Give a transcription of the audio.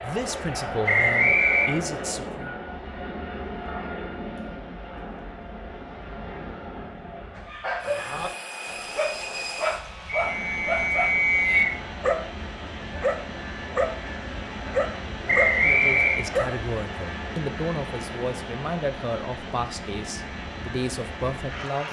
This principle, then, is its supreme. Is categorical. In the tone of his voice reminded her of past days, the days of perfect love,